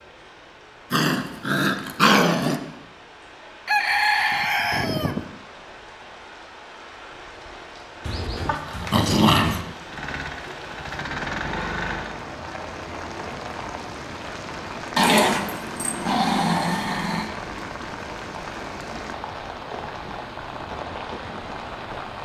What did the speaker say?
(no speech)